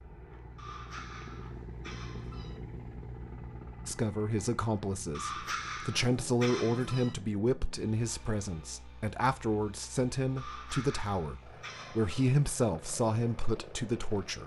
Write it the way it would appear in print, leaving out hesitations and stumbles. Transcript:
Discover his accomplices. The Chancellor ordered him to be whipped in his presence, and afterwards sent him to the tower, where he himself saw him put to the torture.